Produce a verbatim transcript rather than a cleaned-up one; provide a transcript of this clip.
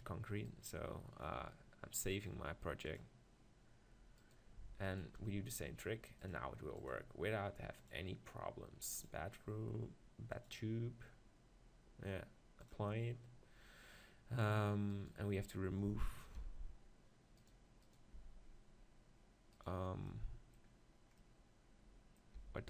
concrete. So uh, I'm saving my project, and we do the same trick, and now it will work without have any problems. Bathroom, bath tube, yeah, apply it, um, and we have to remove um, what